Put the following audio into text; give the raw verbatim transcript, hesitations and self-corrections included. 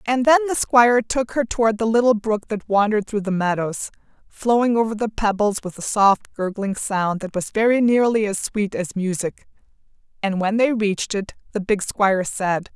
And then the squire took her toward the little brook that wandered through the meadows, flowing over the pebbles with a soft gurgling sound that was very nearly as sweet as music. And when they reached it, the big squire said,